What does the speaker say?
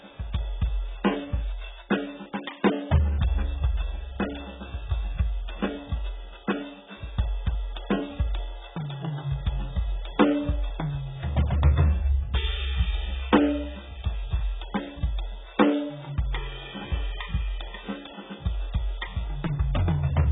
(no speech)